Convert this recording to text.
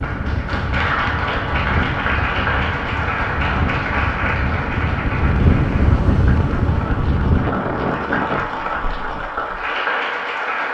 (no speech)